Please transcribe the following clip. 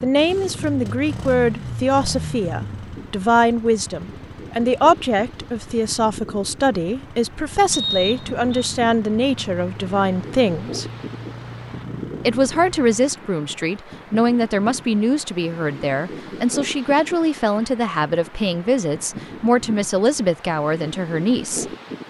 The name is from the Greek word theosophia, divine wisdom, and the object of theosophical study is professedly to understand the nature of divine things. It was hard to resist Broome Street, knowing that there must be news to be heard there, and so she gradually fell into the habit of paying visits, more to Miss Elizabeth Gower than to her niece.